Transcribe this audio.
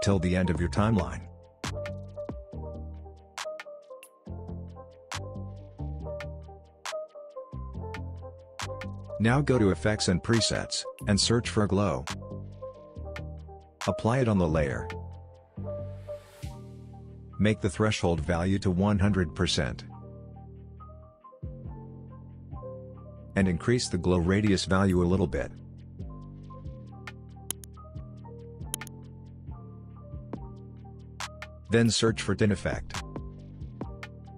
till the end of your timeline. Now go to Effects and Presets, and search for Glow. Apply it on the layer. Make the threshold value to 100%. And increase the glow radius value a little bit. Then search for Tint Effect.